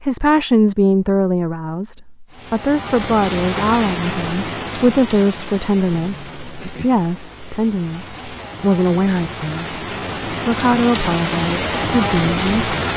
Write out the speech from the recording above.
his passions being thoroughly aroused. A thirst for blood was allied with him, with a thirst for tenderness. Yes, tenderness. Wasn't aware I still. Ricardo apologized. Good evening.